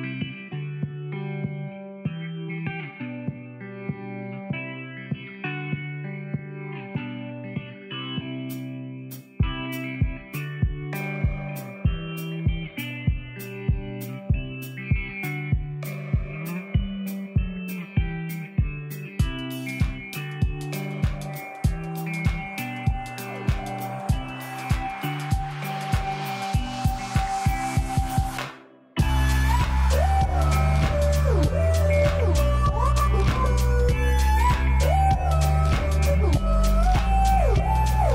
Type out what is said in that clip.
(no speech)